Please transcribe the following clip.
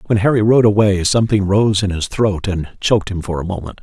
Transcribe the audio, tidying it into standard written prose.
When Harry rode away, something rose in his throat and choked him for a moment.